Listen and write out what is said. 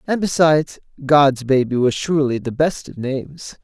And besides, God's baby was surely the best of names.